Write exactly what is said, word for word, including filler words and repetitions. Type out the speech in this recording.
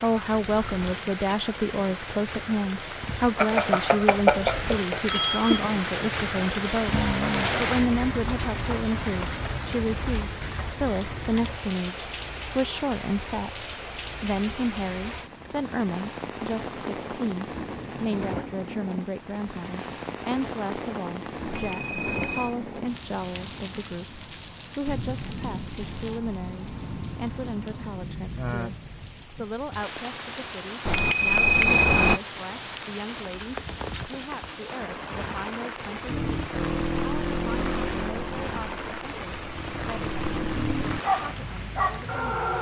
Oh, how welcome was the dash of the oars close at hand! How gladly she relinquished Kitty to the strong arms that lifted her into the boat! But when the men would have helped her into, she refused. Phillis, the next in age, was short and fat. Then came Harry, then Erma, just sixteen, named after a German great grandfather, and last of all, Jack, tallest and jolliest of the group, who had just passed his preliminaries, and would enter college next uh. year. The little outcast of the city, now tinged with ice black, the young lady, mayhaps the heiress of a fine old country seat, all reclining like a military officer entered, guided by handsome, pocket-money settled attendant.